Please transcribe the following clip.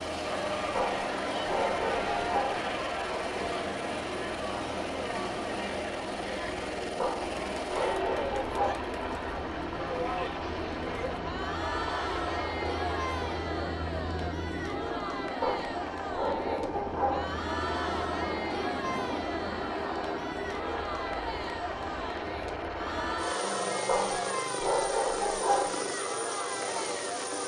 (no speech)